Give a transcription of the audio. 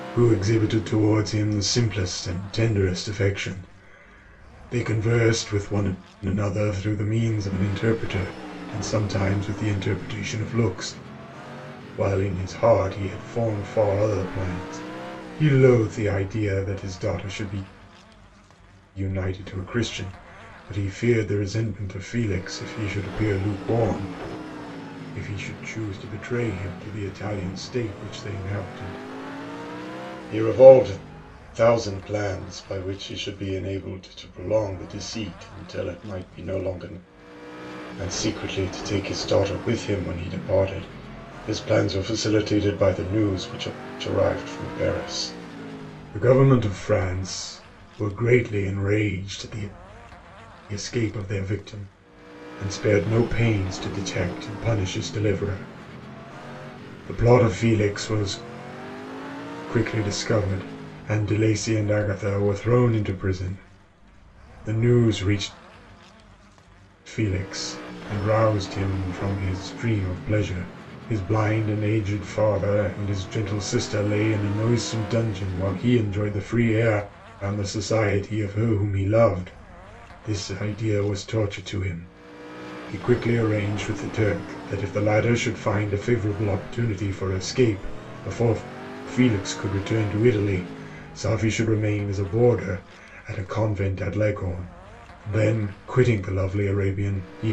who exhibited towards him the simplest and tenderest affection. They conversed with one another through the means of an interpreter, and sometimes with the interpretation of looks, while in his heart he had formed far other plans. He loathed the idea that his daughter should be united to a Christian, but he feared the resentment of Felix if he should appear lukewarm, if he should choose to betray him to the Italian state which they inhabited. He revolved 1,000 plans by which he should be enabled to prolong the deceit until it might be no longer, and secretly to take his daughter with him when he departed. His plans were facilitated by the news which arrived from Paris. The government of France were greatly enraged at the escape of their victim, and spared no pains to detect and punish his deliverer. The plot of Felix was quickly discovered, and De Lacy and Agatha were thrown into prison. The news reached Felix, and roused him from his dream of pleasure. His blind and aged father and his gentle sister lay in a noisome dungeon, while he enjoyed the free air and the society of her whom he loved. This idea was torture to him. He quickly arranged with the Turk that if the latter should find a favorable opportunity for escape before Felix could return to Italy, Safie should remain as a boarder at a convent at Leghorn. Then, quitting the lovely Arabian, he